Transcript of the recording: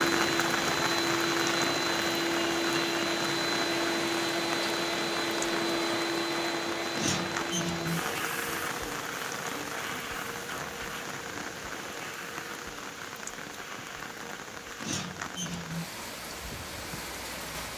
(no speech)